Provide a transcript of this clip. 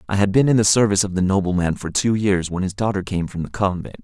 I had been in the service of the nobleman for 2 years when his daughter came from the convent.